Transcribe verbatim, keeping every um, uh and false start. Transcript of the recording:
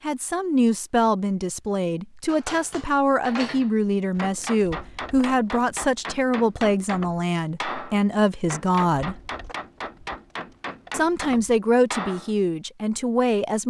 Had some new spell been displayed to attest the power of the Hebrew leader Mesu, who had brought such terrible plagues on the land, and of his God? Sometimes they grow to be huge and to weigh as